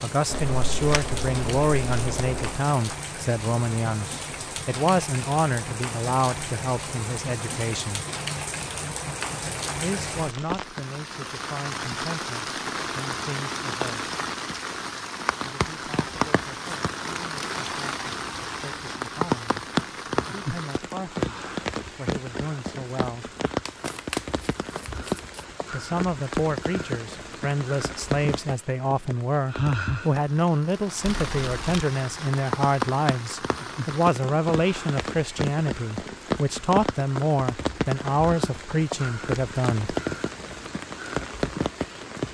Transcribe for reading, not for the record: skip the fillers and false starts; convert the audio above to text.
Augustine was sure to bring glory on his native town, said Romanianus. It was an honor to be allowed to help in his education. His was not the nature to find contentment in the things of earth. Where he was doing so well. To some of the poor creatures, friendless slaves as they often were, who had known little sympathy or tenderness in their hard lives, it was a revelation of Christianity, which taught them more than hours of preaching could have done.